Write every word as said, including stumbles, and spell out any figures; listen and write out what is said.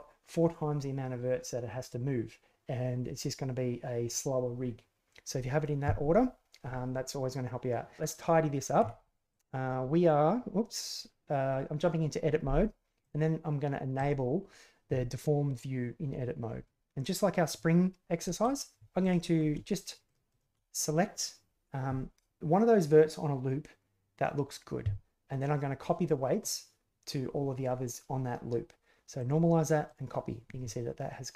four times the amount of verts that it has to move, and it's just going to be a slower rig. So if you have it in that order, um, that's always going to help you out. Let's tidy this up. Uh, we are, oops, uh, I'm jumping into edit mode, and then I'm going to enable the deformed view in edit mode. And just like our spring exercise, I'm going to just select um, one of those verts on a loop that looks good. And then I'm going to copy the weights to all of the others on that loop. So normalize that and copy. You can see that that has